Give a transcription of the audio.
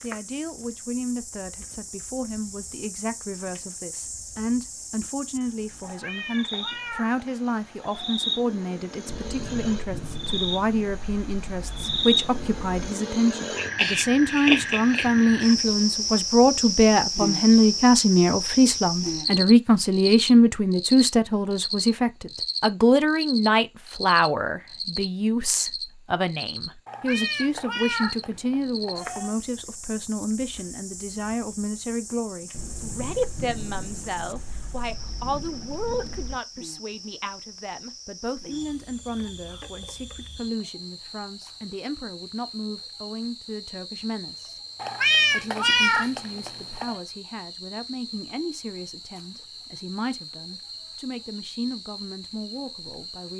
The ideal which William III had set before him was the exact reverse of this, and, unfortunately for his own country, throughout his life he often subordinated its particular interests to the wider European interests which occupied his attention. At the same time, strong family influence was brought to bear upon Henry Casimir of Friesland, and a reconciliation between the two stadtholders was effected. A glittering night flower, the use of a name. He was accused of wishing to continue the war for motives of personal ambition and the desire of military glory. Read them, Mademoiselle. Why, all the world could not persuade me out of them. But both England and Brandenburg were in secret collusion with France, and the Emperor would not move owing to the Turkish menace. But he was content to use the powers he had without making any serious attempt, as he might have done, to make the machine of government more workable by